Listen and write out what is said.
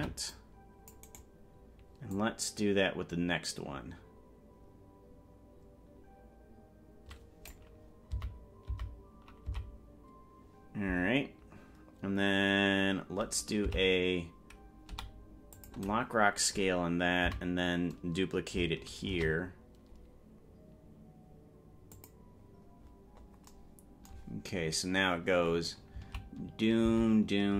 And let's do that with the next one. Alright. And then let's do a lock rock scale on that, and then duplicate it here. Okay, so now it goes doom, doom,